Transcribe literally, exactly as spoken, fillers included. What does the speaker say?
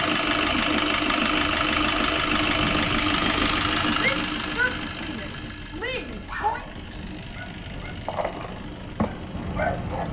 (no speech)